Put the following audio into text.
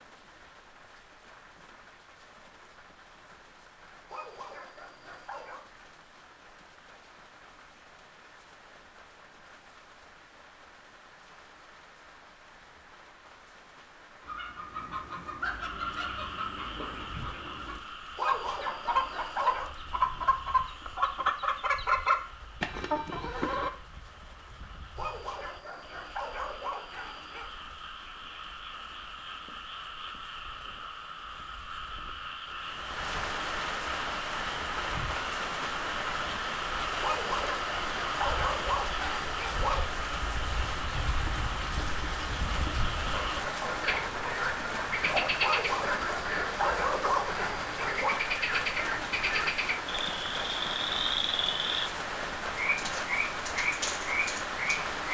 (no speech)